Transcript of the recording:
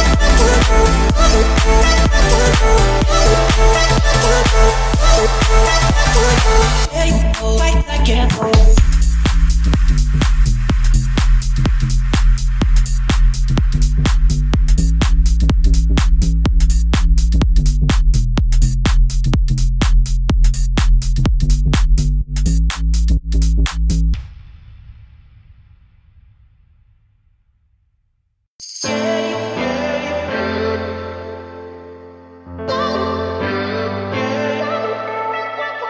(no speech)